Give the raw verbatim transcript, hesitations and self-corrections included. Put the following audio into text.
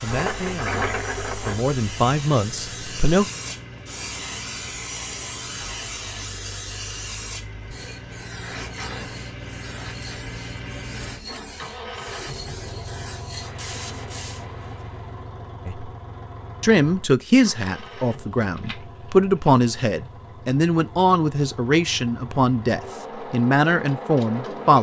From that day on, for more than five months, Pinocchio... Trim took his hat off the ground, put it upon his head, and then went on with his oration upon death, in manner and form following.